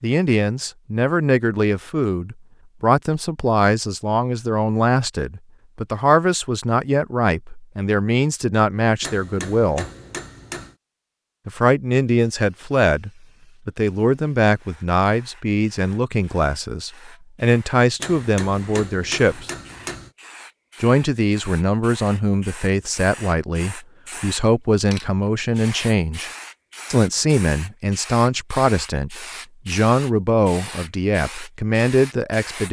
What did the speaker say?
The Indians, never niggardly of food, brought them supplies as long as their own lasted, but the harvest was not yet ripe, and their means did not match their goodwill. The frightened Indians had fled, but they lured them back with knives, beads, and looking-glasses, and enticed 2 of them on board their ships. Joined to these were numbers on whom the faith sat lightly, whose hope was in commotion and change. Excellent seaman and staunch Protestant, Jean Ribaut of Dieppe, commanded the expedition.